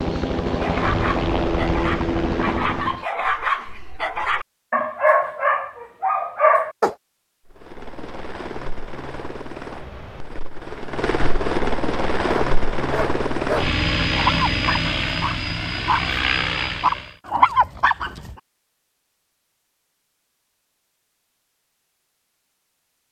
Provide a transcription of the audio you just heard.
(no speech)